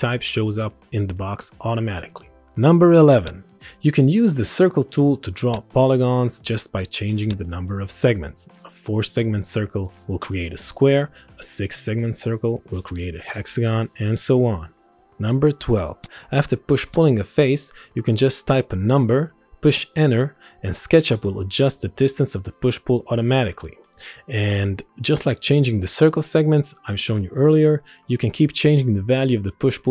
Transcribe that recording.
type shows up in the box automatically. Number 11. You can use the circle tool to draw polygons just by changing the number of segments. A 4-segment circle will create a square, a 6-segment circle will create a hexagon, and so on. Number 12. After push-pulling a face, you can just type a number, push enter, and SketchUp will adjust the distance of the push-pull automatically. And just like changing the circle segments I've shown you earlier, you can keep changing the value of the push-pull